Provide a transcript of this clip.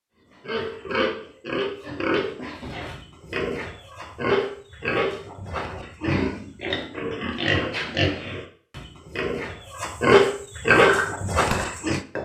(no speech)